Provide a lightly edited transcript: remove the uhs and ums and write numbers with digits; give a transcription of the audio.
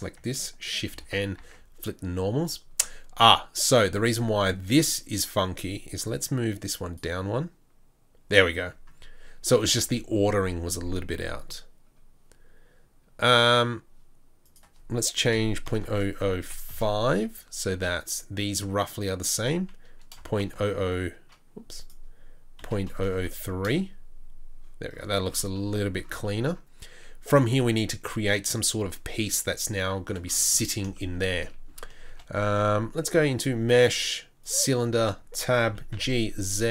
select this, Shift N, flip the normals. So the reason why this is funky is let's move this one down one. There we go. So it was just the ordering was a little bit out. Let's change 0.005 so that these roughly are the same. 0.003. There we go. That looks a little bit cleaner. From here, we need to create some sort of piece that's now going to be sitting in there. Let's go into Mesh, Cylinder, Tab, GZ.